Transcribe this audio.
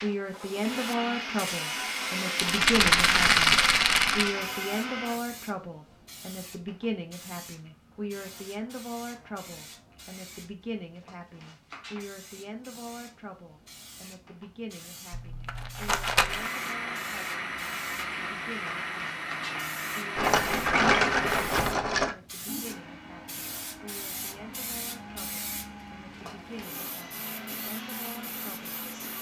We are at the end of all our trouble, and at the beginning of happiness. We are at the end of all our trouble, and at the beginning of happiness. We are at the end of all our trouble, and at the beginning of happiness. We are at the end of all our trouble, and at the beginning of happiness. We are at the end of all our trouble, and at the beginning of happiness. We are at the end of all our trouble, and at the beginning of happiness.